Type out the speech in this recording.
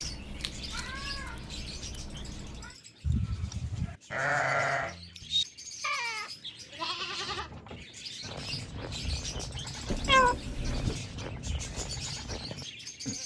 (no speech)